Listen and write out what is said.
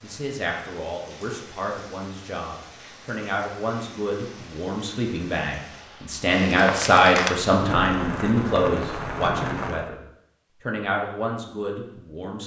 This is, after all, the worst part of one's job, turning out of one's good, warm sleeping bag and standing outside for some time in thin clothes, watching the weather. Turning out of one's good, warm